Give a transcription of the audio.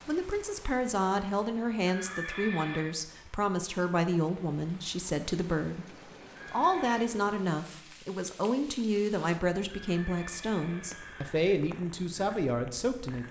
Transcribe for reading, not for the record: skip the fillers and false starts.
When the Princess Parizade held in her hands the 3 wonders promised her by the old woman, she said to the bird, "All that is not enough. It was owing to you that my brothers became black stones." "If they had eaten 2 Savoyards soaked in it